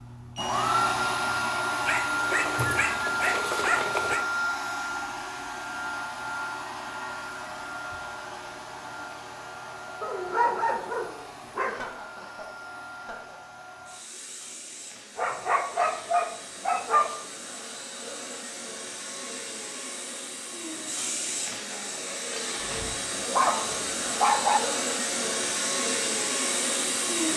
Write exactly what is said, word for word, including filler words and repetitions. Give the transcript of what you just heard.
Wow.